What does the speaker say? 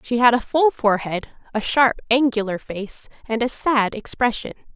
She had a full forehead, a sharp, angular face, and a sad expression.